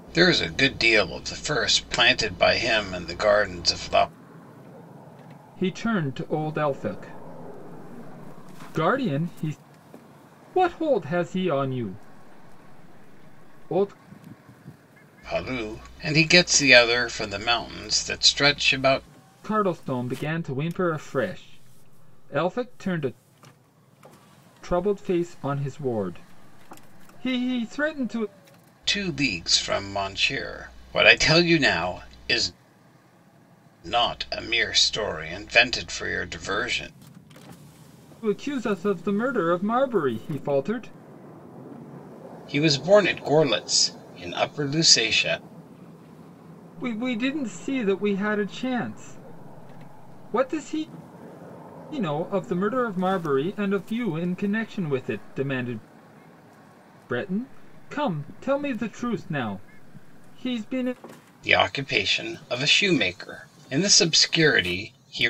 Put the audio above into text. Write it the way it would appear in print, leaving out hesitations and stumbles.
There is a good deal of the first planted by him in the gardens of Lop. He turned to old Elphick. Guardian, what hold has he on you? Old Palu, and he gets the other from the mountains that stretch about. Cardlestone began to whimper afresh. Elphick turned a troubled face on his ward. He threatened to 2 leagues from Monshire. What I tell you now is not a mere story invented for your diversion. To accuse us of the murder of Marbury, he faltered. He was born at Gorlitz, in Upper Lusatia. We didn't see that we had a chance. What does he know of the murder of Marbury and of you in connection with it? Demanded Breton. Come, tell me the truth now. He's been in the occupation of a shoemaker. In this obscurity, he